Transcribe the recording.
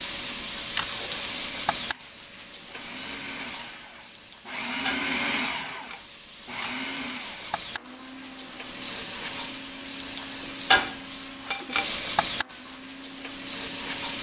(no speech)